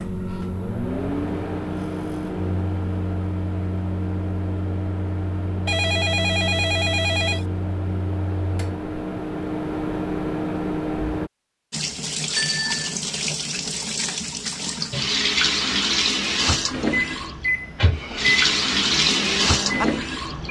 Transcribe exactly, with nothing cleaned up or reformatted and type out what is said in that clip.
(no speech)